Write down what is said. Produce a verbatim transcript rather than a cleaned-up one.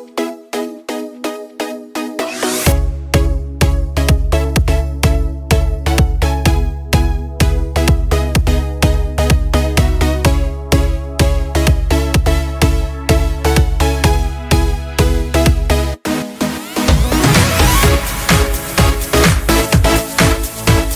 (no speech)